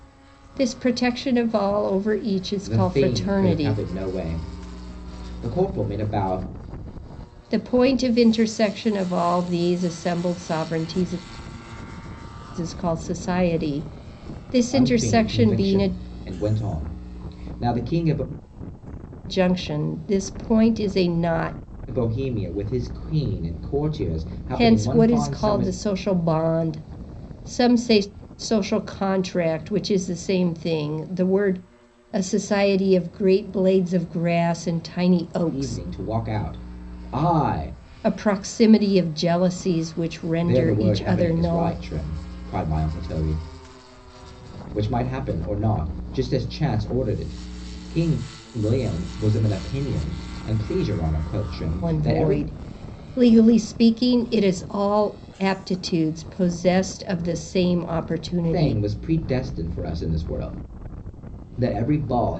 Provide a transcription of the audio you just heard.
This protection of all over each is called fraternity. Have it no way. The corporal made a bow. The point of intersection of all these assembled sovereignties is called society. This intersection being a... And went on. Now the king of... Junction. This point is a knot. Bohemia with his queen and courtiers. Hence what is called the social bond. Some say social contract, which is the same thing. The word, a society of great blades of grass and tiny oaks. Evening to walk out. Aye. A proximity of jealousies which render each other null. Right, Trim, cried my Uncle Toby. Which might happen or not, just as chance ordered it. King William was of an opinion, and please, Your Honor, quote Trim, legally speaking, it is all aptitudes possessed of the same opportunity. Thing was predestined for us in this world. That every ball